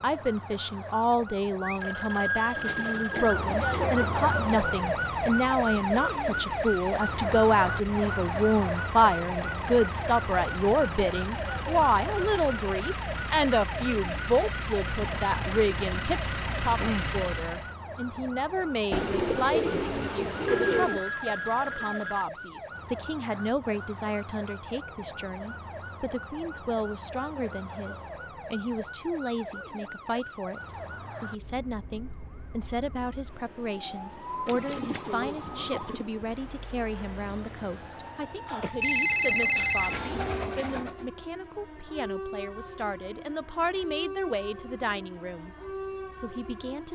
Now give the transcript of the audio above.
I've been fishing all day long until my back is nearly broken and have caught nothing, and now I am not such a fool as to go out and leave a warm fire and a good supper at your bidding. Why, a little grease and a few bolts will put that rig in tip-top order. And he never made the slightest excuse for the troubles he had brought upon the Bobbseys. The king had no great desire to undertake this journey, but the queen's will was stronger than his, and he was too lazy to make a fight for it. So he said nothing, and set about his preparations, ordering his finest ship to be ready to carry him round the coast. I think I could eat, said Mrs. Bobbsey. Then the mechanical piano player was started, and the party made their way to the dining room. So he began to